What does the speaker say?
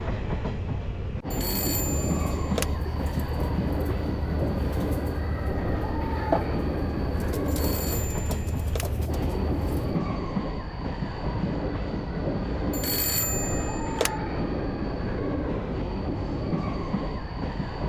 (no speech)